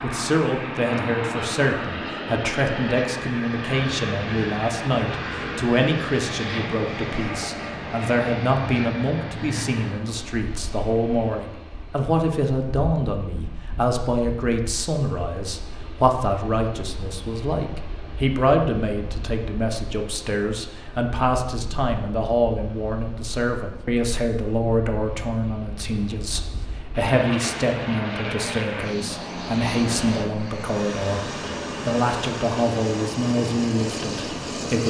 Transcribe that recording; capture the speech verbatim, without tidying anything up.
But Cyril, they had heard for certain, had threatened excommunication only last night to any Christian who broke the peace, and there had not been a monk to be seen in the streets the whole morning. And what if it had dawned on me, as by a great sunrise, what that righteousness was like? He bribed a maid to take the message upstairs, and passed his time in the hall in warning the servant. Marius heard the lower door turn on its hinges. A heavy step mounted the staircase, and hastened along the corridor. The latch of the hovel was noisily lifted. It